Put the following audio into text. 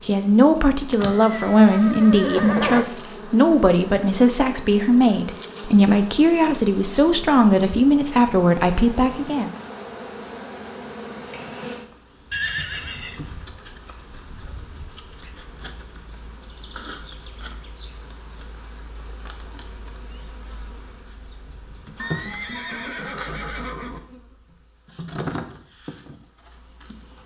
She has no particular love for women, indeed, and trusts nobody but Mrs. Saxby, her maid. And yet my curiosity was so strong that a few minutes afterward I peeped back again.